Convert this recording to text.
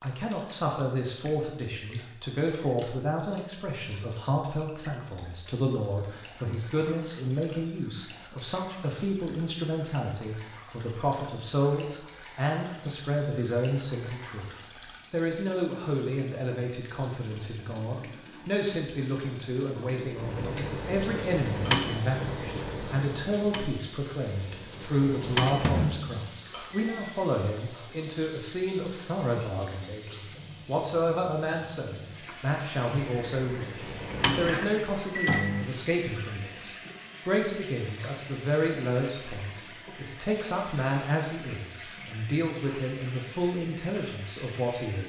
I cannot suffer this 4th edition to go forth without an expression of heartfelt thankfulness to the Lord for his goodness in making use of such a feeble instrumentality for the profit of souls and the spread of his own simple truth. There is no holy and elevated confidence in God, no simply looking to and waiting on him. Every enemy has been vanquished and eternal peace proclaimed through the blood on his cross. We now follow him into a scene of thorough bargain making. Whatsoever a man soweth, that shall he also reap. There is no possibility of escaping from this. Grace begins at the very lowest point. It takes up man as he is and deals with him in the full intelligence of what he is.